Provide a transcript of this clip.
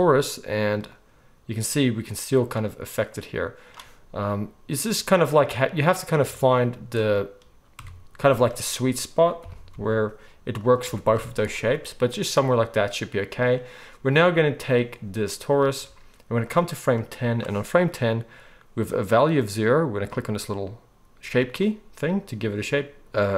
torus, and you can see we can still kind of affect it here. Is this kind of like, you have to kind of find the kind of like the sweet spot where it works for both of those shapes, but just somewhere like that should be okay. We're now going to take this torus, and we're going to come to frame 10, and on frame 10 with a value of 0, we're going to click on this little shape key thing to give it a shape,